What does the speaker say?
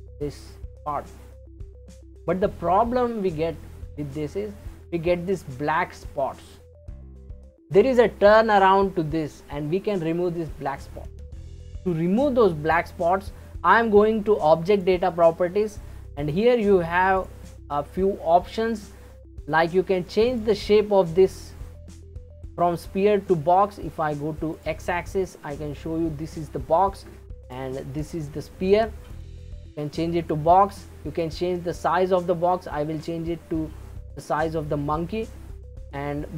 this part. But the problem we get with this is we get these black spots. There is a turnaround to this, and we can remove this black spot. To remove those black spots, I am going to object data properties, and here you have a few options, like you can change the shape of this from sphere to box. If I go to x-axis, I can show you this is the box and this is the sphere. You can change it to box. You can change the size of the box. I will change it to the size of the monkey, and